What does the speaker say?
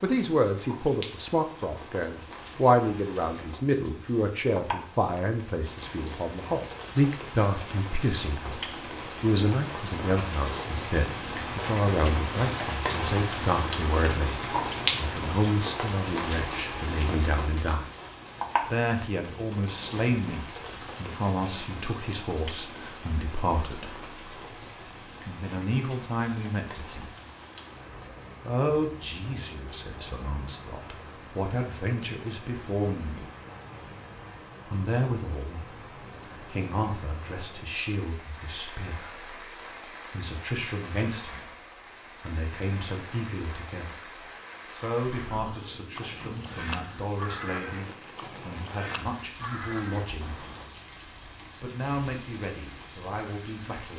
With these words he pulled up the smock frock and, winding it round his middle, drew a chair to the fire and placed his feet upon the hob. Bleak, dark, and piercing night. It was a night with a yellow house and a bed, the far round of bright light, and faint darkly where it lay, like a lone starving wretch that lay him down and died. There he had almost slain me, and from us he took his horse and departed. And in an evil time we met with him. Oh, Jesu, said Sir Launcelot, what adventure is befallen me? And therewithal King Arthur dressed his shield and his spear, and Sir Tristram against him, and they came so eagerly together. So departed Sir Tristram from that dolorous lady, and had much evil lodging. But now make thee ready, for I will do battle